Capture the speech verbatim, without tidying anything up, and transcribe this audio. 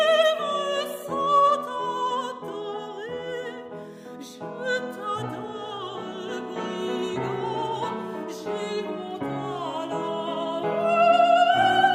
(no speech)